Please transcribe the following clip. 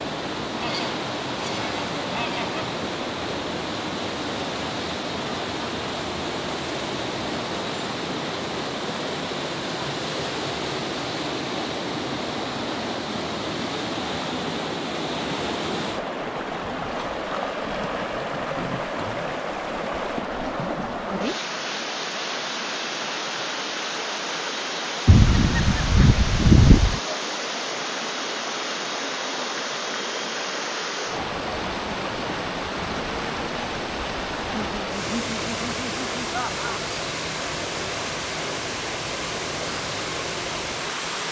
(no speech)